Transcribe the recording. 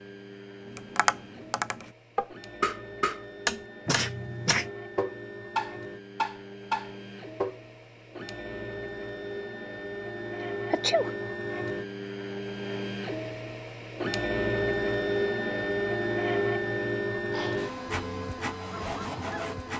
Achoo!